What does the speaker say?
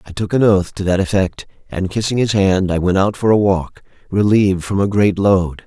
I took an oath to that effect, and kissing his hand, I went out for a walk, relieved from a great load.